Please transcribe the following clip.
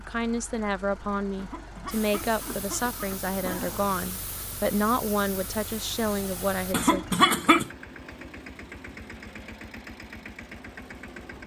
kindness than ever upon me, to make up for the sufferings I had undergone, but not one would touch a shilling of what I had so